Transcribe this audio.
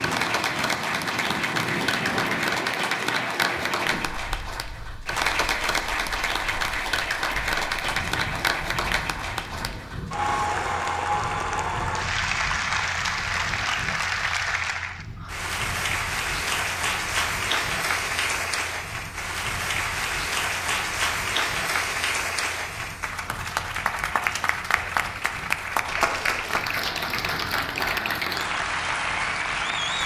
(no speech)